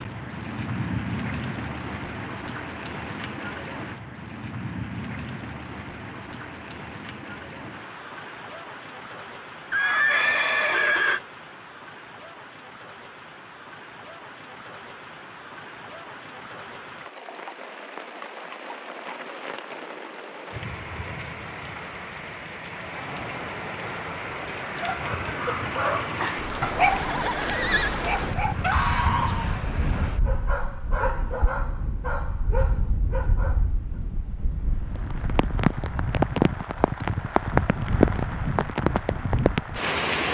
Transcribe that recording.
(no speech)